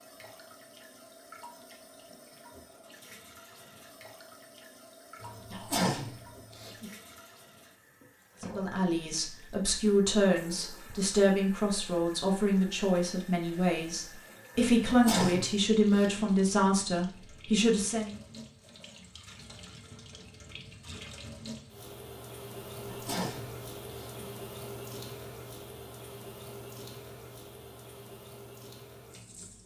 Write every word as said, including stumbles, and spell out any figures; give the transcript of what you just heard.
On alleys, obscure turns, disturbing crossroads offering the choice of many ways. If he clung to it, he should emerge from disaster. He should ascend.